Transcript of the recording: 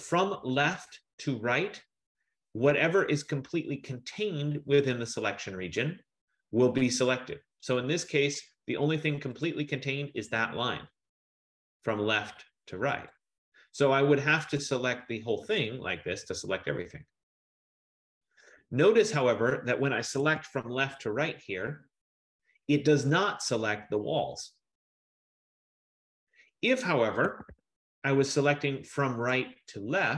from left to right, whatever is completely contained within the selection region will be selected. So in this case, the only thing completely contained is that line from left to right. So I would have to select the whole thing like this to select everything. Notice, however, that when I select from left to right here, it does not select the walls. If, however, I was selecting from right to left,